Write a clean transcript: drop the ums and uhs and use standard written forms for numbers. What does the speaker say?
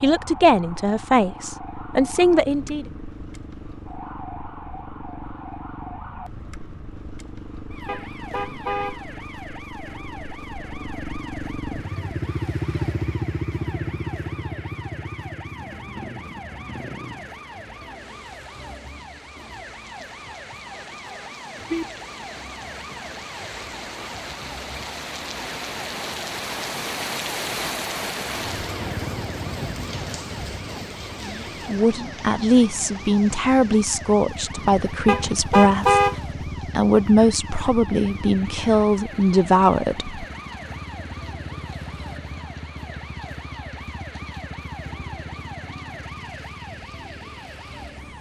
He looked again into her face, and seeing that indeed... would at least have been terribly scorched by the creature's breath, and would most probably have been killed and devoured.